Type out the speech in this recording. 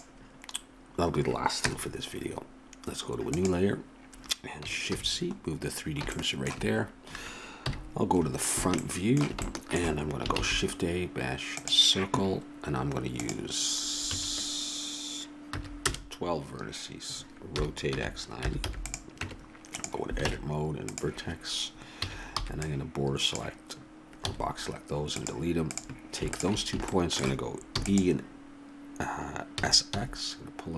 that'll be the last thing for this video. Let's go to a new layer and Shift-C, move the 3D cursor right there. I'll go to the front view and I'm going to go Shift-A, bash circle, and I'm going to use 12 vertices, rotate X90, go to edit mode and vertex, and I'm going to border select or box select those and delete them. Take those 2 points, I'm going to go E and SX, I'm going to pull